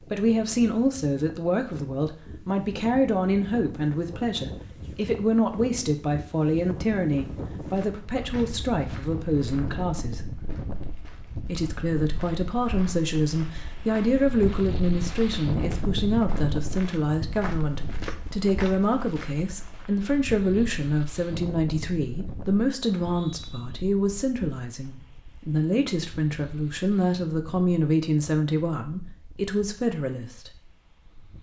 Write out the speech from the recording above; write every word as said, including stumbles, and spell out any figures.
But we have seen also that the work of the world might be carried on in hope and with pleasure, if it were not wasted by folly and tyranny, by the perpetual strife of opposing classes. It is clear that quite apart from socialism, the idea of local administration is pushing out that of centralized government. To take a remarkable case, in the French Revolution of seventeen ninety-three, the most advanced party was centralizing. In the latest French Revolution, that of the Commune of eighteen seventy-one, it was federalist.